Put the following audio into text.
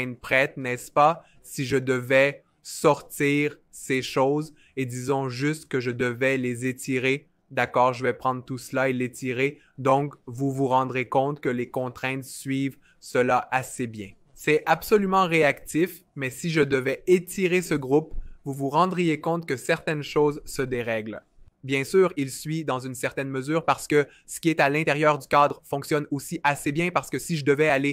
prête, n'est-ce pas, si je devais sortir ces choses et disons juste que je devais les étirer. D'accord, je vais prendre tout cela et l'étirer. Donc, vous vous rendrez compte que les contraintes suivent cela assez bien. C'est absolument réactif, mais si je devais étirer ce groupe, vous vous rendriez compte que certaines choses se dérèglent. Bien sûr, il suit dans une certaine mesure parce que ce qui est à l'intérieur du cadre fonctionne aussi assez bien parce que si je devais aller